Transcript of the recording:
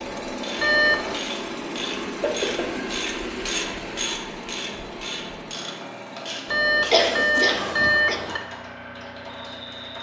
(no speech)